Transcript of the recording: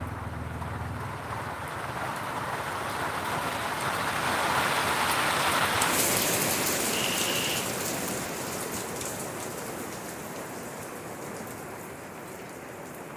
(no speech)